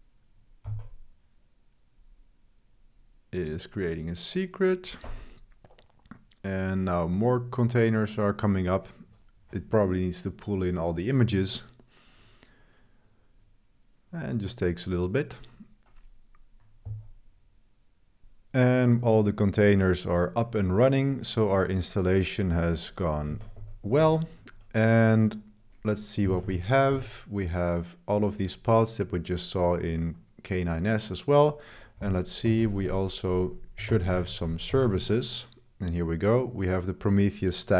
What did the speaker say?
is creating a secret. And now more containers are coming up. It probably needs to pull in all the images. And just takes a little bit. And all the containers are up and running, so our installation has gone well. And let's see what we have. We have all of these pods that we just saw in K9s as well. And let's see, we also should have some services. And here we go. We have the Prometheus stack